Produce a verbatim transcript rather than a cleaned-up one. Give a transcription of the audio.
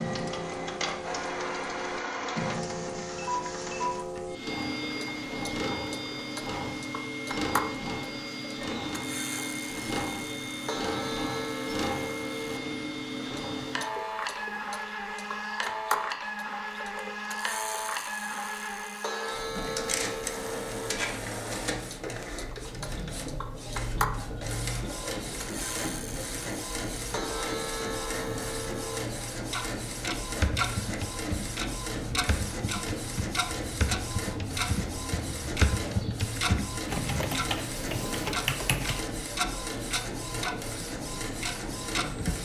(no speech)